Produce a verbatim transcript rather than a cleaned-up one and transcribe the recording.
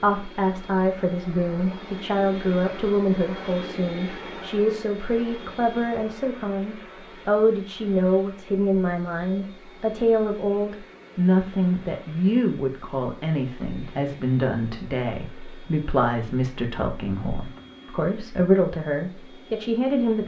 Oft asked I for this boon. The child grew up to womanhood full soon. She is so pretty, clever, and so kind. Oh, did she know what's hidden in my mind! A tale of old. "Nothing that you would call anything has been done to day," replies Mister Tulkinghorn. Of course, a riddle to her. Yet she handed him the